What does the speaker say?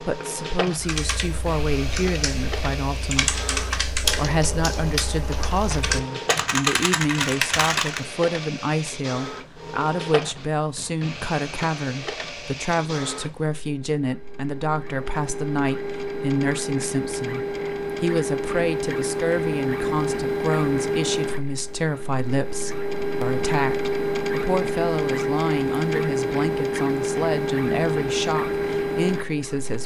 But suppose he was too far away to hear them, replied Ultima, or has not understood the cause of them. In the evening they stopped at the foot of an ice hill, out of which Bel soon cut a cavern. The travelers took refuge in it, and the doctor passed the night in nursing Simpson. He was a prey to the scurvy, and constant groans issued from his terrified lips. Or attacked. The poor fellow is lying under his blankets on the sledge, and every shock increases his